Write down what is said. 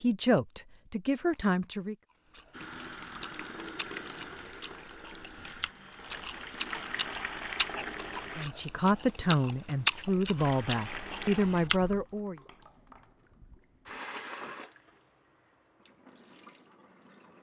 He joked to give her time to recover. And she caught the tone and threw the ball back. Either my brother or you.